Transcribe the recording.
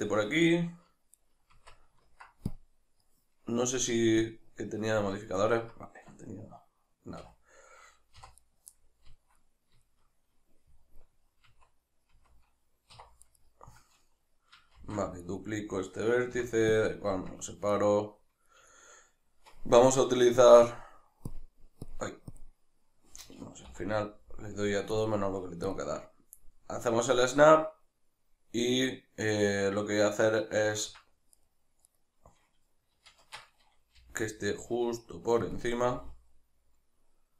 por aquí. No sé si que tenía modificadores. Vale, no tenía nada. Vale, duplico este vértice, de igual me lo separo. Vamos a utilizar... no sé, al final le doy a todo menos lo que le tengo que dar. Hacemos el snap y lo que voy a hacer es que esté justo por encima.